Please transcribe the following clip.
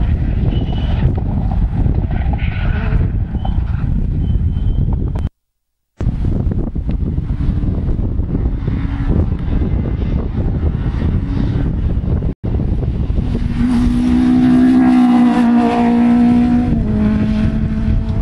(no speech)